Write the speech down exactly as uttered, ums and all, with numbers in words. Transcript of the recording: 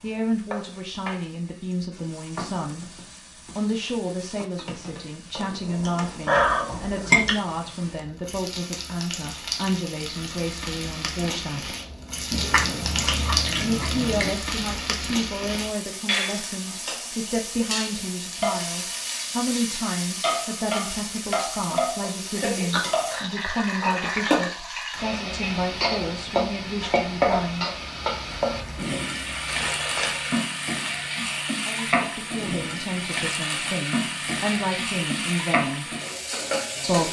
The air and water were shining in the beams of the morning sun. On the shore the sailors were sitting, chatting and laughing, and at ten yards from them the boat was at anchor, undulating gracefully on the water. Monsieur left too much fatigue or annoyed the convalescent, who stepped behind him to file. How many times had that implacable spark lighted within him, and determined by the bishop, dazzled him by force when he had wished to be blind. Attempted the same thing, and liked him in vain. Bob